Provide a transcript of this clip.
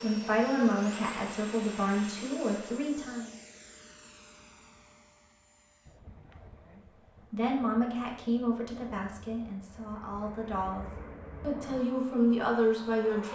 When Fido and Mama Cat had circled the barn 2 or 3 times. Then Mama Cat came over to the basket and saw all the dolls. I could tell you from the others by your